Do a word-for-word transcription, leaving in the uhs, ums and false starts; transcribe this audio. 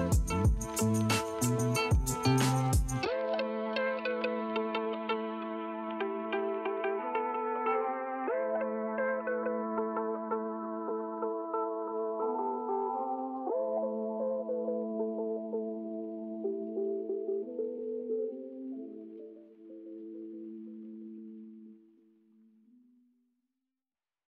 (no speech)